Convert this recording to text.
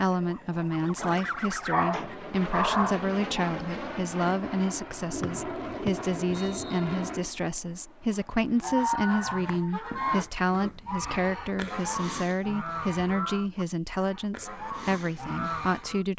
element of a man's life history, impressions of early childhood, his love and his successes, his diseases and his distresses, his acquaintances and his reading, his talent, his character, his sincerity, his energy, his intelligence, everything ought to